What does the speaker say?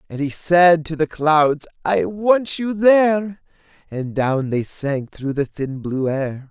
And he said to the clouds, I want you there. And down they sank through the thin blue air.